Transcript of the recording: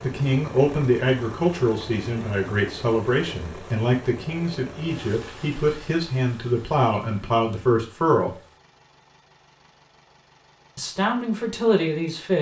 The king opened the agricultural season by a great celebration, and like the kings of Egypt he put his hand to the plow and plowed the first furrow. Astounding fertility of these fish.